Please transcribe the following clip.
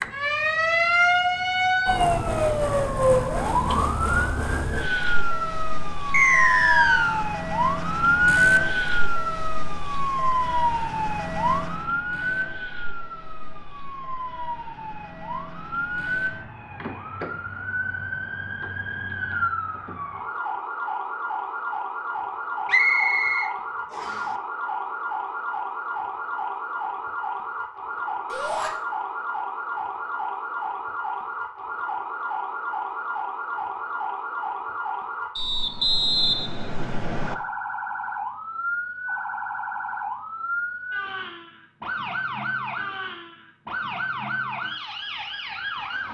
(no speech)